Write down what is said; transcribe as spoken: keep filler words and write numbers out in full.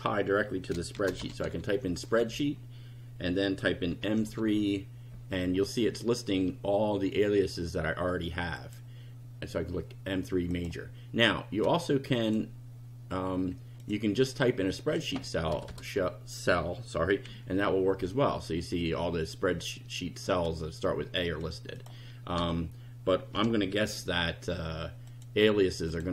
tie directly to the spreadsheet. So I can type in spreadsheet and then type in M three, and you'll see it's listing all the aliases that I already have. And so I can click M three major. Now, you also can, um, you can just type in a spreadsheet cell, sh cell, sorry, and that will work as well. So you see all the spreadsheet cells that start with A are listed. Um, but I'm going to guess that uh, aliases are going